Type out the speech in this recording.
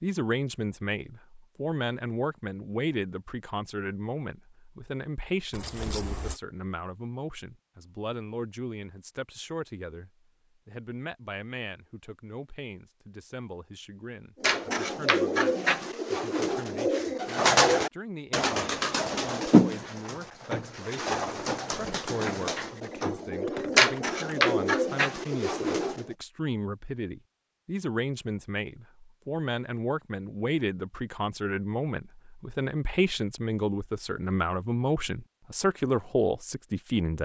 These arrangements made, foremen and workmen waited the preconcerted moment, with an impatience mingled with a certain amount of emotion. As Blood and Lord Julian had stepped ashore together, they had been met by a man who took no pains to dissemble his chagrin at the turn of events with his determination. During the 8 months employed in the works of excavation, the preparatory work of the casting had been carried on simultaneously with extreme rapidity. These arrangements made, foremen and workmen waited the preconcerted moment, with an impatience mingled with a certain amount of emotion. A circular hole 60 feet in